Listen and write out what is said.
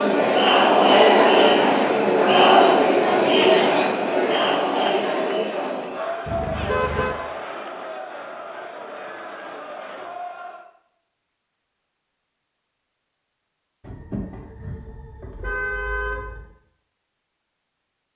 (no speech)